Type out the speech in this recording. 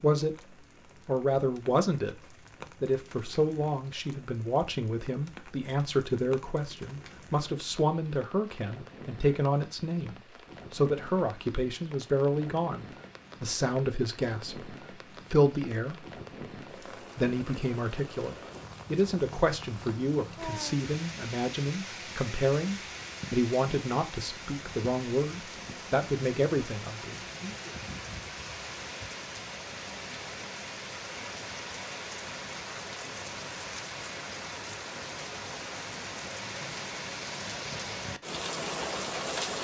Was it, or rather wasn't it, that if for so long she had been watching with him, the answer to their question must have swum into her ken and taken on its name, so that her occupation was verily gone? The sound of his gasp filled the air. Then he became articulate. It isn't a question for you of conceiving, imagining, comparing, but he wanted not to speak the wrong word. That would make everything ugly.